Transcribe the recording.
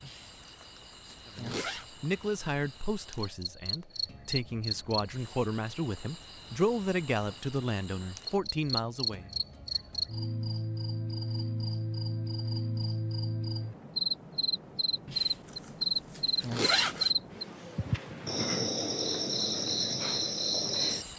Nicholas hired post horses and, taking his squadron quartermaster with him, drove at a gallop to the landowner 14 miles away.